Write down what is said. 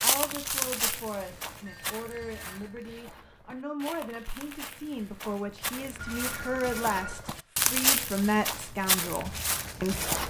All this world before us, amidst order and liberty, are no more than a painted scene before which he is to meet her at last, freed from that scoundrel.